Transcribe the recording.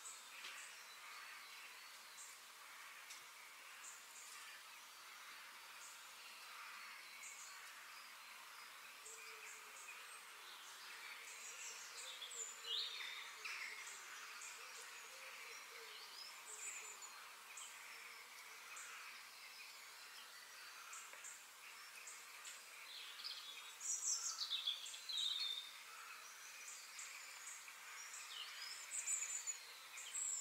(no speech)